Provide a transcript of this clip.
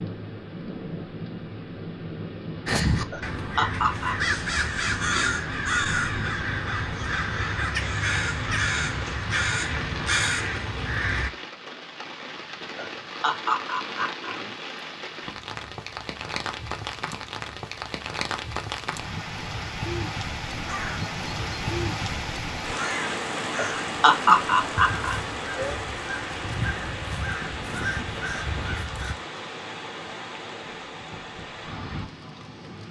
(no speech)